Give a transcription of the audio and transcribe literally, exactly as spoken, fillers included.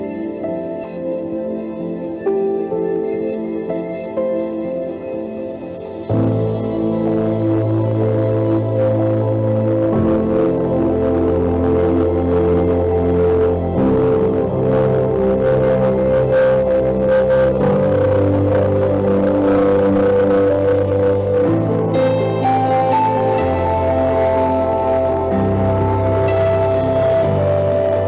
(no speech)